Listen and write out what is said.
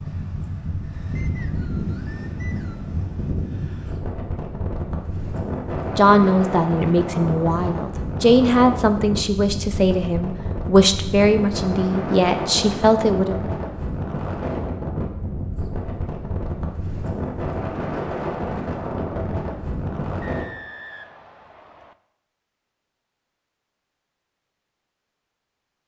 John knows that and it makes him wild. Jane had something she wished to say to him, wished very much indeed, yet she felt it would have.